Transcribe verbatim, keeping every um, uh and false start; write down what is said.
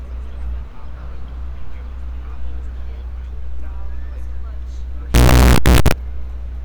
(no speech)